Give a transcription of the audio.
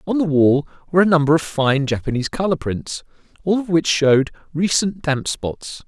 On the wall were a number of fine Japanese colour prints, all of which showed recent damp spots.